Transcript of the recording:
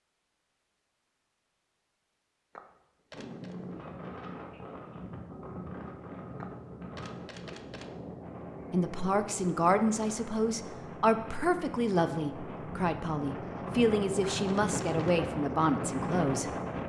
And the parks and gardens, I suppose, are perfectly lovely, cried Polly, feeling as if she must get away from the bonnets and clothes.